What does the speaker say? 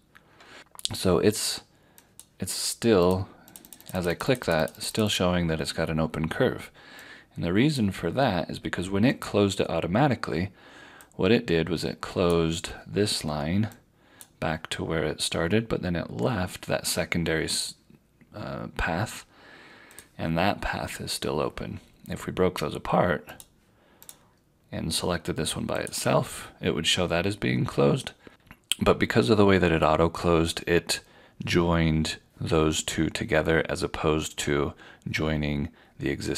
So it's still, as I click that, still showing that it's got an open curve. And the reason for that is because when it closed it automatically, what it did was it closed this line back to where it started, but then it left that secondary path, and that path is still open. If we broke those apart and selected this one by itself, it would show that as being closed. But because of the way that it auto-closed, it joined those two together as opposed to joining the existing